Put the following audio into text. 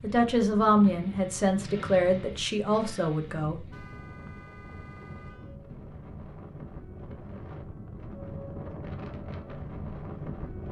The Duchess of Omnium had since declared that she also would go.